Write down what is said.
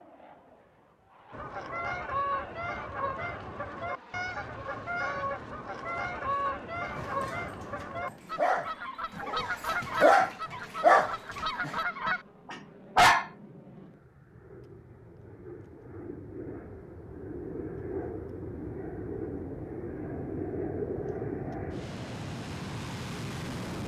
(no speech)